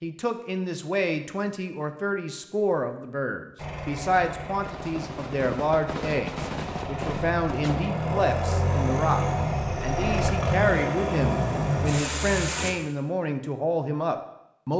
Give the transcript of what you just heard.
He took in this way 20 or 30 score of the birds, besides quantities of their large eggs, which were found in deep clefts in the rock, and these he carried with him when his friends came in the morning to haul him up.